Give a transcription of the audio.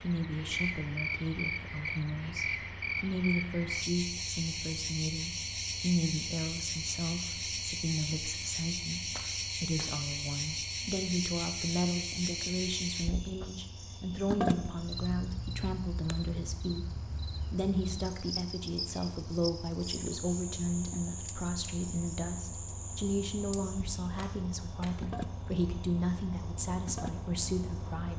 He may be a shepherd in Arcadia for aught he knows. He may be the first Greeks and the first natives. He may be Eros himself, sipping the lips of Psyche. It is all one. Then he tore off the medals and decorations from the image, and throwing them upon the ground, he trampled them under his feet. Then he struck the effigy itself a blow by which it was overturned and left prostrate in the dust. Janician no longer saw happiness with Harpy, for he could do nothing that would satisfy or soothe her pride.